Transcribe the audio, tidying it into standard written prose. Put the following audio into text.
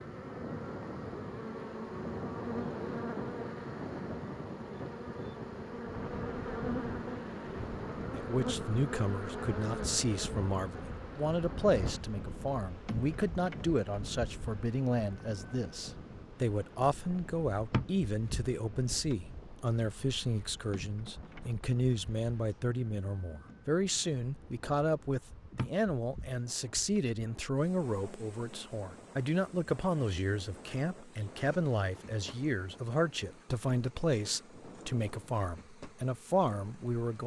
At which the newcomers could not cease from marveling. Wanted a place to make a farm, and we could not do it on such forbidding land as this. They would often go out even to the open sea on their fishing excursions in canoes manned by 30 men or more. Very soon we caught up with the animal and succeeded in throwing a rope over its horn. I do not look upon those years of camp and cabin life as years of hardship to find a place to make a farm. And a farm we were going